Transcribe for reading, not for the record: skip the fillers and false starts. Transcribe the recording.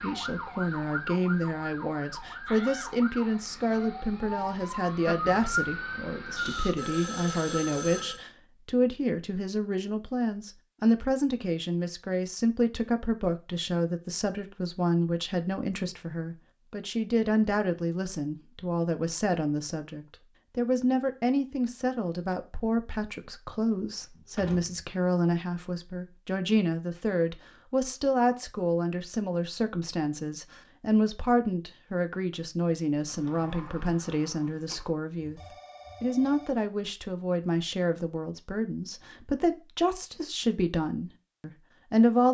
We shall corner our game there, I warrant, for this impudent Scarlet Pimpernel has had the audacity, or the stupidity, I hardly know which, to adhere to his original plans." On the present occasion Miss Grey simply took up her book to show that the subject was one which had no interest for her, but she did undoubtedly listen to all that was said on the subject. "There was never anything settled about poor Patrick's clothes," said Mrs. Carroll in a half whisper. Georgina, the third, was still at school under similar circumstances, and was pardoned her egregious noisiness and romping propensities under the score of youth. "It is not that I wish to avoid my share of the world's burdens, but that justice should be done, and of all